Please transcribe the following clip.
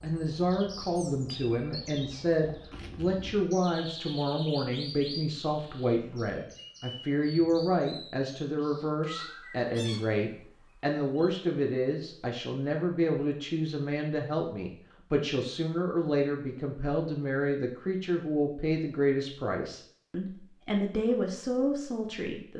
And the Tsar called them to him and said, "Let your wives tomorrow morning bake me soft white bread. I fear you are right as to the reverse, at any rate. And the worst of it is, I shall never be able to choose a man to help me, but shall sooner or later be compelled to marry the creature who will pay the greatest price." And the day was so sultry